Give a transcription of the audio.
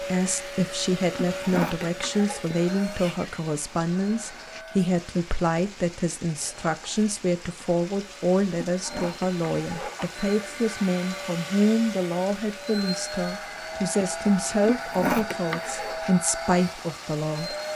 asked if she had left no directions relating to her correspondence, he had replied that his instructions were to forward all letters to her lawyer. The faithless man from whom the law had released her possessed himself of her thoughts in spite of the law.